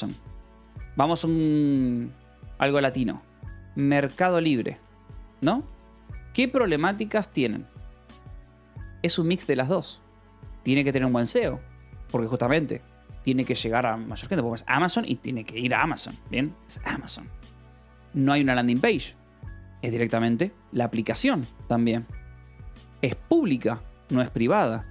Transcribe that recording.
Vamos algo latino. Mercado Libre, ¿no? ¿Qué problemáticas tienen? Es un mix de las dos. Tiene que tener un buen SEO, porque justamente tiene que llegar a mayor gente, porque es Amazon y tiene que ir a Amazon, ¿bien? Es Amazon. No hay una landing page. Es directamente la aplicación también. Es pública, no es privada.